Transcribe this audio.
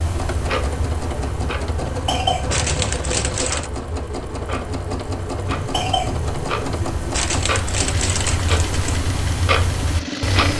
(no speech)